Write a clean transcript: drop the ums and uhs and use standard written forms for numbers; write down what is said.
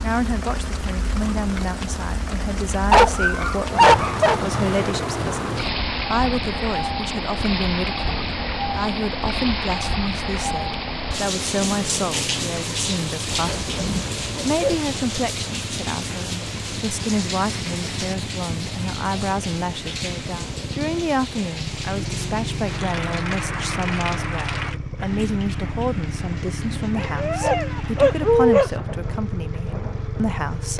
Aaron had watched the pony coming down the mountainside and had desired to see of what was her ladyship's cousin. I, with the voice which had often been ridiculed, I who had often blasphemously said that I would sell my soul to those who seemed as past me. It may be her complexion, said Arthur. Her skin is white and her hair is blonde, and her eyebrows and lashes very dark. During the afternoon, I was dispatched by Granny on a message some miles away, and meeting Mr. Hawdon some distance from the house, he took it upon himself to accompany me from the house,